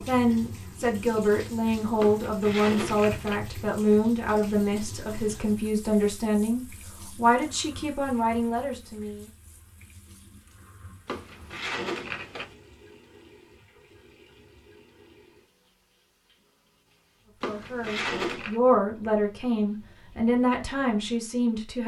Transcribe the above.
"Then," said Gilbert, laying hold of the one solid fact that loomed out of the mist of his confused understanding, "why did she keep on writing letters to me?" For her, your letter came, and in that time she seemed to